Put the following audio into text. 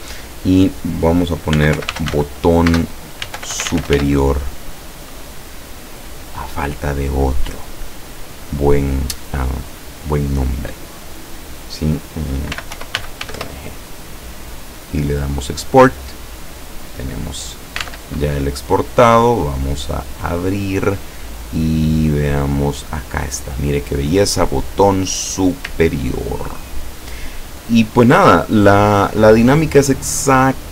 y vamos a poner botón superior a falta de otro buen nombre, ¿sí? Y le damos export. Tenemos ya el exportado. Vamos a abrir y veamos, acá está, mire qué belleza, botón superior. Y pues nada, la dinámica es exactamente